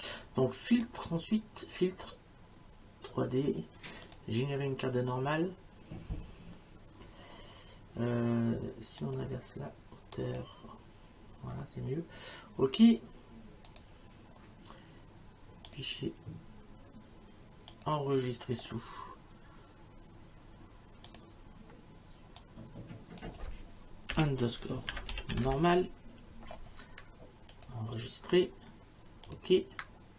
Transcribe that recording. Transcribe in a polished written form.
Donc filtre ensuite, filtre 3D, générer une carte de normale. Si on inverse la hauteur, voilà, c'est mieux. Ok. Fichier enregistré sous. Underscore normal. Enregistré. Ok.